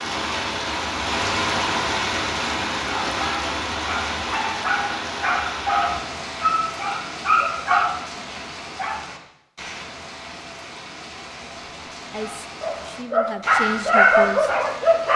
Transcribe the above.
As she will have changed her clothes.